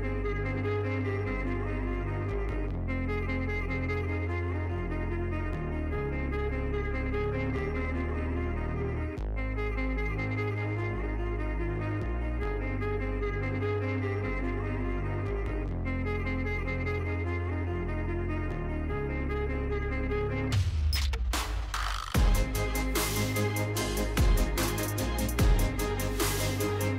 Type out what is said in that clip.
(no speech)